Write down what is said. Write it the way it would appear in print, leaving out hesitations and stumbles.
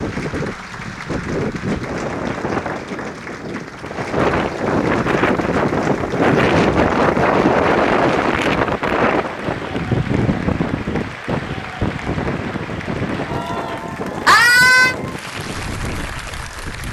(no speech)